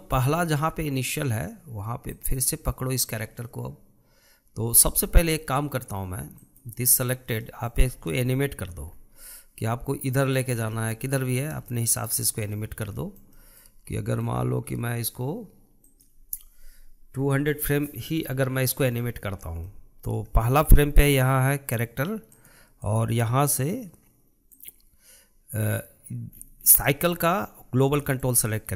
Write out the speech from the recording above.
पहला जहाँ पे इनिशियल है वहाँ पे फिर से पकड़ो इस कैरेक्टर को। अब तो सबसे पहले एक काम करता हूँ मैं, दिस सेलेक्टेड, आप इसको एनिमेट कर दो कि आपको इधर लेके जाना है, किधर भी है अपने हिसाब से इसको एनिमेट कर दो। कि अगर मान लो कि मैं इसको 200 फ्रेम ही अगर मैं इसको एनिमेट करता हूँ तो पहला फ्रेम पे यहाँ है कैरेक्टर और यहाँ से साइकिल का ग्लोबल कंट्रोल सेलेक्ट करें।